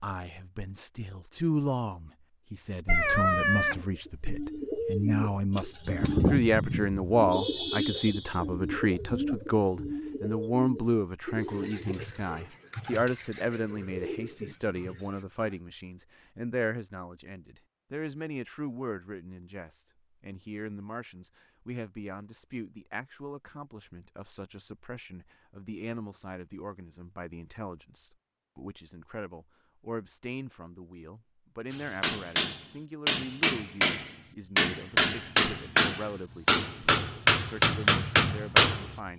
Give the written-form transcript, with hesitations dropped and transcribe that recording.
"I have been still too long," he said in a tone that must have reached the pit, "and now I must bear." Through the aperture in the wall I could see the top of a tree touched with gold, and the warm blue of a tranquil evening sky. The artist had evidently made a hasty study of one of the fighting machines, and there his knowledge ended. There is many a true word written in jest, and here in the Martians we have beyond dispute the actual accomplishment of such a suppression of the animal side of the organism by the intelligence, which is incredible, or abstain from the wheel, but in their apparatus singularly little use is made of the fixed pivot, or relatively fixed, the circular motion thereby confined